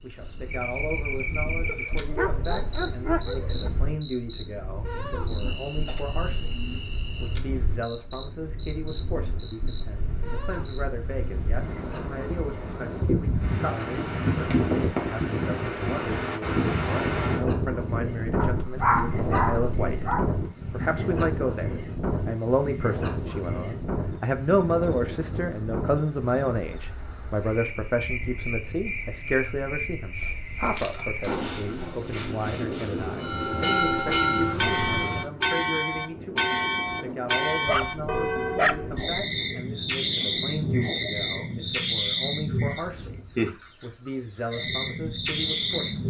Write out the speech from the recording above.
We shall stick out all over with knowledge before you come back, and this makes it a plain duty to go, if it were only for our sakes. With these zealous promises, Katy was forced to be content. The plans were rather vague as yet. My idea was to spend a few weeks in Scotland first, passing through London towards Lismore. An old friend of mine married a gentleman who lived on the Isle of Wight. Perhaps we might go there. I am a lonely person, she went on. I have no mother or sister, and no cousins of my own age. My brother's profession keeps him at sea. I scarcely ever see him. Papa, protested Katy, opening wide her candid eyes. I didn't expect you to give me any money, and I'm afraid you are giving me too much. Stick out all over with knowledge before you come back, and this makes it a plain duty to go, if it were only for our sakes. With these zealous promises, Katy was forced